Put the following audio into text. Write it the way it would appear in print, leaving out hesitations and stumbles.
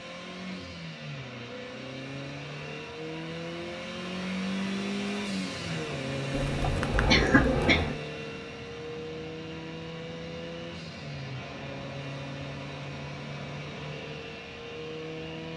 (no speech)